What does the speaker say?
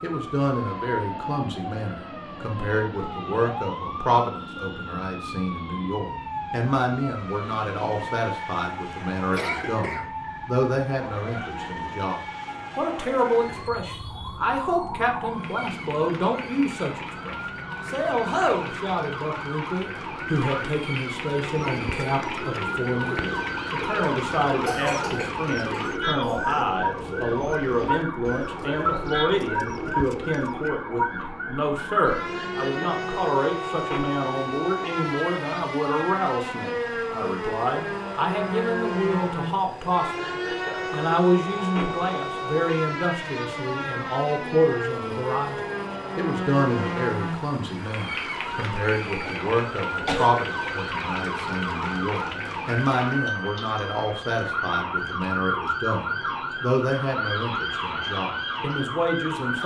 It was done in a very clumsy manner compared with the work of a Providence opener I had seen in New York, and my men were not at all satisfied with the manner it was done, though they had no interest in the job. What a terrible expression. I hope Captain Glassblow don't use such expressions. Sail ho! Shouted Buck Rupert, who had taken his station on the cap of the foreman. The colonel decided to ask his friend, Colonel Ives, a lawyer of influence and a Floridian, to attend court with me. No, sir, I would not tolerate such a man on board any more than I would a rattlesnake, I replied. I had given the wheel to Hop Tossler, and I was using the glass very industriously in all quarters of the horizon. It was done in a very clumsy manner compared with the work of the Providence opener I had seen in New York, and my men were not at all satisfied with the manner it was done, though they had no interest in the job. In his wages and